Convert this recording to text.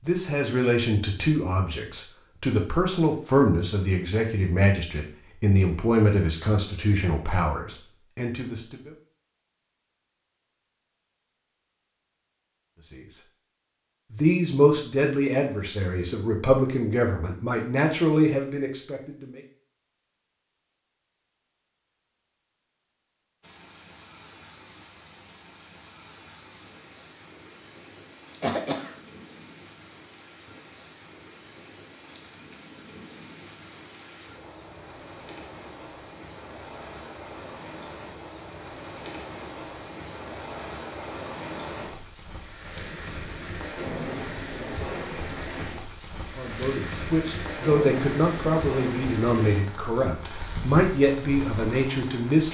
This has relation to two objects: to the personal firmness of the executive magistrate in the employment of his constitutional powers, and to the stability of policies. These most deadly adversaries of republican government might naturally have been expected to make motives which, though they could not properly be denominated corrupt, might yet be of a nature to mislead